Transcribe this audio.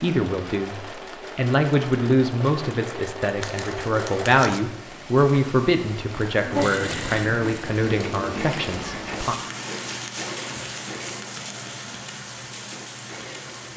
Either will do, and language would lose most of its aesthetic and rhetorical value were we forbidden to project words primarily connoting our affections upon